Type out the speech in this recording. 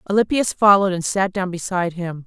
Alypius followed and sat down beside him.